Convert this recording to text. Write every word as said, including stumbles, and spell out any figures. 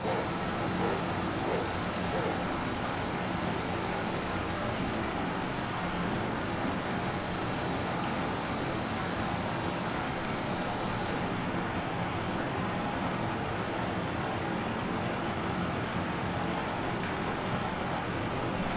(no speech)